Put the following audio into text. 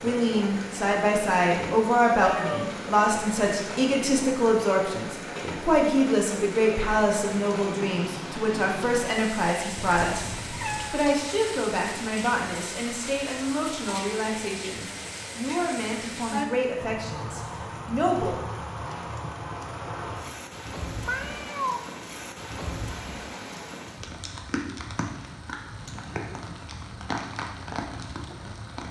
We lean, side by side, over our balcony, lost in such egotistical absorptions, quite heedless of the great palace of noble dreams to which our first enterprise has brought us. But I should go back to my botanist in a state of emotional relaxation. You are a man to form great affections. Noble.